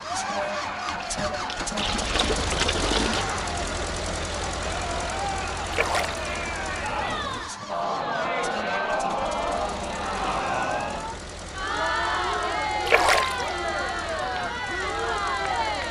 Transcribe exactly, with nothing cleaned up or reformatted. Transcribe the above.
(no speech)